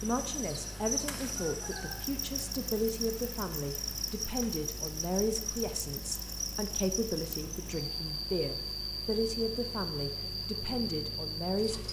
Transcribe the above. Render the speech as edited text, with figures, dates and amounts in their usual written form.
Marching this evidently thought that the future stability of the family depended on Mary's quiescence and capability for drinking beer. The stability of the family depended on Mary's